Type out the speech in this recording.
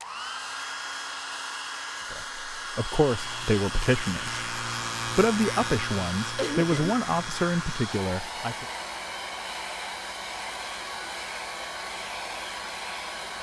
Of course, they were petitioners. But of the uppish ones, there was one officer in particular I could...